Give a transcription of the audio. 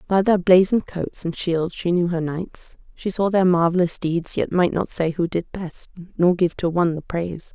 By their blazoned coats and shields she knew her knights. She saw their marvellous deeds, yet might not say who did best, nor give to one the praise.